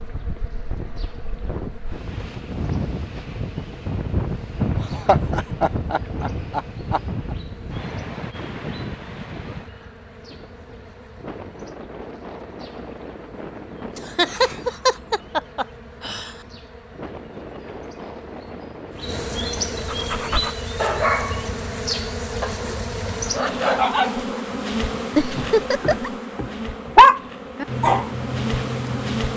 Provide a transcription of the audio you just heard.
(no speech)